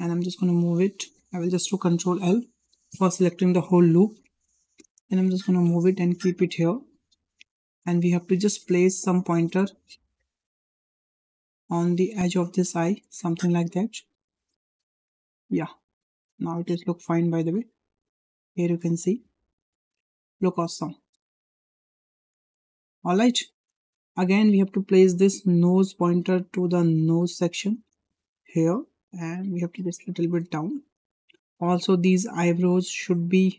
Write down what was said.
and I'm just going to move it. I will just do Ctrl L for selecting the whole loop, and I'm just going to move it and keep it here. And we have to just place some pointer on the edge of this eye, something like that. Yeah, now it is look fine. By the way, here you can see, look awesome. Alright, again we have to place this nose pointer to the nose section here, and we have to just little bit down. Also these eyebrows should be